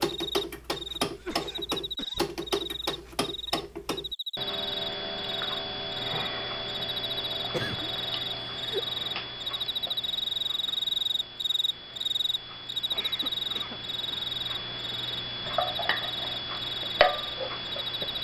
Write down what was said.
(no speech)